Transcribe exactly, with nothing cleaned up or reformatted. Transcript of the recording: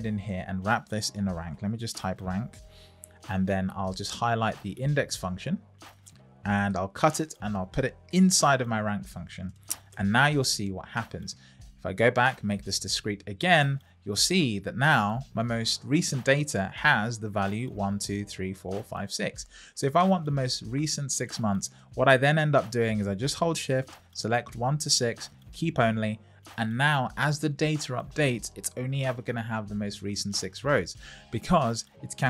in here and wrap this in a rank. Let me just type rank, and then I'll just highlight the index function and I'll cut it and I'll put it inside of my rank function. And now you'll see what happens. If I go back, make this discrete again, you'll see that now my most recent data has the value one, two, three, four, five, six. So if I want the most recent six months, what I then end up doing is I just hold shift, select one to six, keep only, and now as the data updates, it's only ever going to have the most recent six rows because it's